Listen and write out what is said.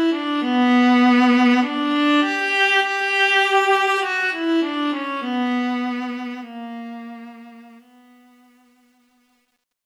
(no speech)